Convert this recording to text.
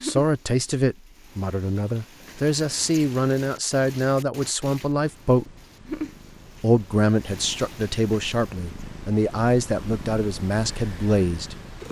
Saw a taste of it, muttered another. There's a sea running outside now that would swamp a lifeboat. Old Grammont had struck the table sharply, and the eyes that looked out of his mask had blazed.